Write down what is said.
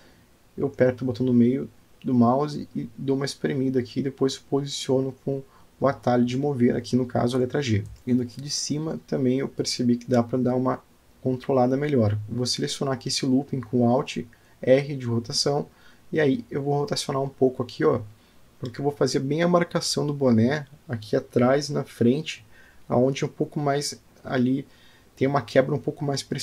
eu aperto o botão no meio do mouse e dou uma espremida aqui, depois posiciono com o atalho de mover, aqui no caso a letra G. Vindo aqui de cima também eu percebi que dá para dar uma controlada melhor. Vou selecionar aqui esse looping com Alt R de rotação, e aí eu vou rotacionar um pouco aqui, ó, porque eu vou fazer bem a marcação do boné aqui atrás e na frente, aonde um pouco mais ali tem uma quebra um pouco mais precisa.